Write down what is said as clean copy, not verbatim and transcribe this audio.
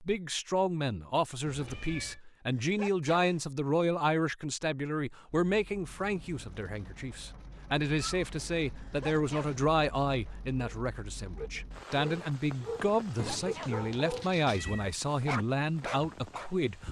Big, strong men, officers of the peace, and genial giants of the Royal Irish Constabulary were making frank use of their handkerchiefs, and it is safe to say that there was not a dry eye in that record assemblage. Standing and begob, the sight nearly left my eyes when I saw him land out a quid